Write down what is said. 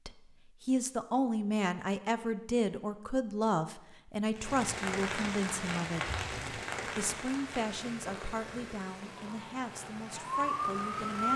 He is the only man I ever did or could love, and I trust you will convince him of it. The spring fashions are partly down, and the hats the most frightful you can imagine.